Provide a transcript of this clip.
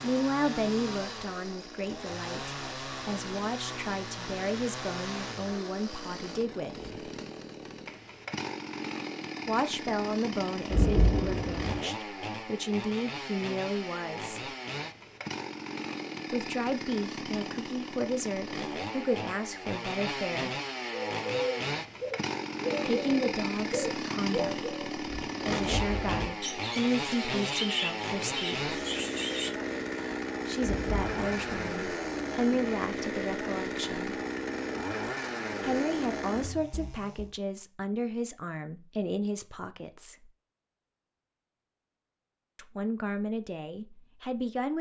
Meanwhile Benny looked on with great delight as Watch tried to bury his bone with only one paw to dig with. Watch fell on the bone as if he were finished, which indeed he nearly was. With dried beef and a cookie for dessert, who could ask for better fare? Taking the dog's conduct as a sure guide, Henry composed himself for sleep. "She's a fat Irishwoman," Henry laughed at the recollection. Henry had all sorts of packages under his arm and in his pockets. One garment a day had begun with